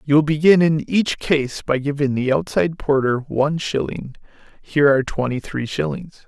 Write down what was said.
You'll begin in each case by giving the outside porter 1 shilling. Here are 23 shillings.